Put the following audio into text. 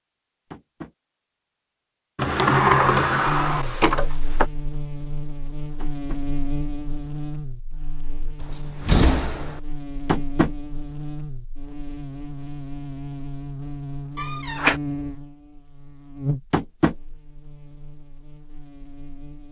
(no speech)